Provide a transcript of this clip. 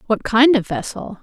What kind of vessel?